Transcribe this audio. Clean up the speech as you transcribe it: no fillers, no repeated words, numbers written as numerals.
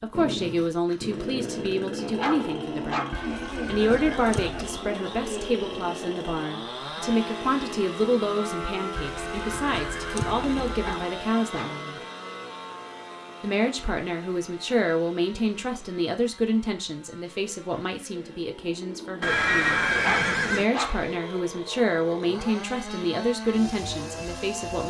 Of course, Jago was only too pleased to be able to do anything for the brown, and he ordered Barbaik to spread her best tablecloths in the barn, to make a quantity of little loaves and pancakes, and besides, to keep all the milk given by the cows that morning. The marriage partner who is mature will maintain trust in the other's good intentions in the face of what might seem to be occasions for hurt feelings. The marriage partner who is mature will maintain trust in the other's good intentions in the face of what